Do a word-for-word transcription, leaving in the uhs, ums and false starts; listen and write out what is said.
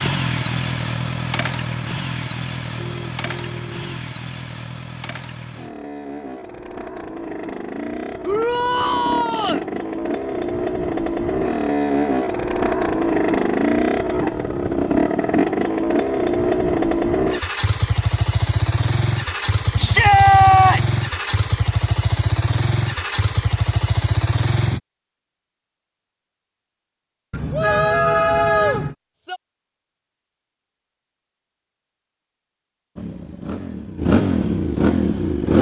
(no speech)